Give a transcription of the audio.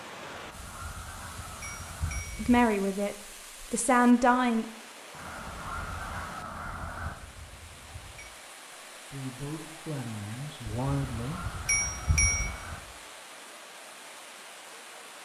Merry with it, the sound dying. We both glance wildly.